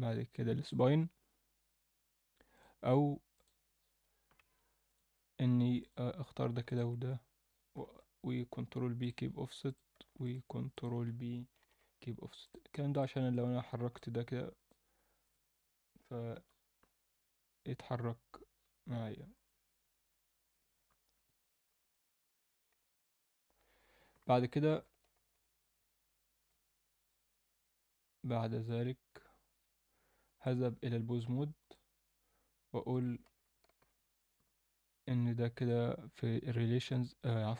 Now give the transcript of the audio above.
بعد كده السباين، او اني اختار ده كده وده، وكنترول بي كيب اوفست، وكنترول بي كيب اوفست. الكلام ده عشان لو انا حركت ده كده فيتحرك معايا. بعد كده بعد ذلك هذهب الى البوز مود واقول ان ده كده في الريليشنز